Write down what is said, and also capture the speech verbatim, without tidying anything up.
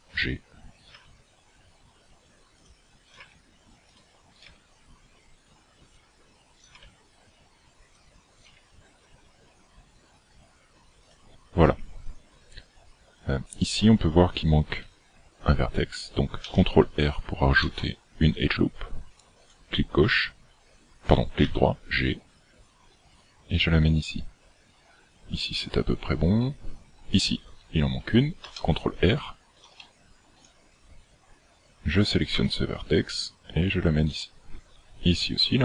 G. Voilà. Euh, ici, on peut voir qu'il manque un vertex, donc contrôle R pour rajouter une edge loop. Clic gauche, pardon, clic droit, G, et je l'amène ici. Ici, c'est à peu près bon. Ici, il en manque une, contrôle R. Je sélectionne ce vertex, et je l'amène ici. Ici aussi,